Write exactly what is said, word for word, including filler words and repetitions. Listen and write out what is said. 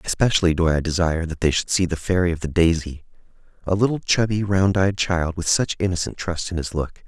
Especially do I desire that they should see the fairy of the daisy, a little chubby, round-eyed child with such innocent trust in his look,